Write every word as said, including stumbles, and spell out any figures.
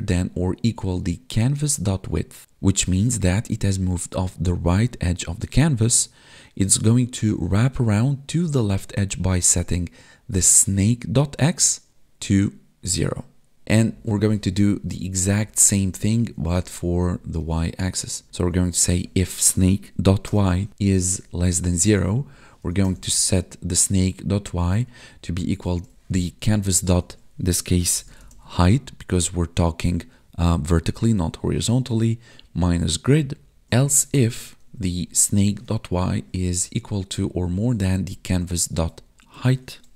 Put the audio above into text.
than or equal the canvas dot width, which means that it has moved off the right edge of the canvas. It's going to wrap around to the left edge by setting the snake dot x to zero. And we're going to do the exact same thing, but for the y-axis. So we're going to say if snake dot y is less than zero, we're going to set the snake dot y to be equal the canvas dot, in this case, height, because we're talking uh, vertically, not horizontally, minus grid. Else if the snake dot y is equal to or more than the canvas dot height,